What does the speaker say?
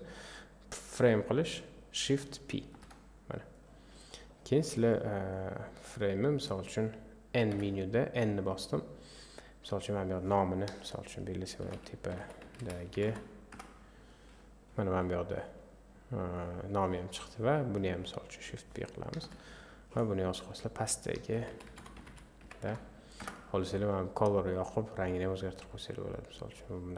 frame qilish shift p. Mana. Keyin sizlar frame misol uchun n menyuda n ni bosdim. Misol uchun men bu nomini misol uchun belgilasam tepadagi mana men bu yerda nomi ham chiqdi va buni ham misol uchun shift p qilamiz. Va buni yozib qo'ysizlar pastdagi da xohlasanglar men color yoqib rangini o'zgartirib qo'ysanglar bo'ladi. Misol uchun buni